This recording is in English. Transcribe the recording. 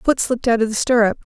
Foot slipped out of the stirrup.